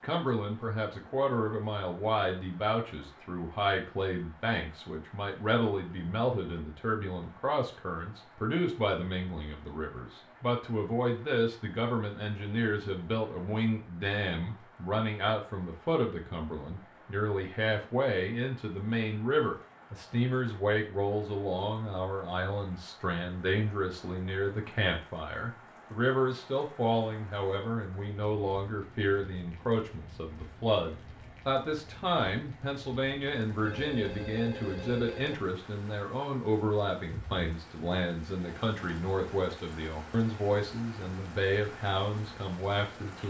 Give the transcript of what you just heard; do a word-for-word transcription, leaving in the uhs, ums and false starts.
Cumberland, perhaps a quarter of a mile wide, debouches through high clayed banks which might readily be melted in the turbulent cross currents produced by the mingling of the rivers; but to avoid this the government engineers have built a wing dam running out from the foot of the Cumberland nearly half way into the main river. A steamer's wake rolls along our island strand dangerously near the camp fire. The river is still falling, however, and we no longer fear the encroachments of the flood. At this time, Pennsylvania and Virginia began to exhibit interest in their own overlapping claims to lands in the country northwest of the Ohio. Voices and the bay of hounds come wafted to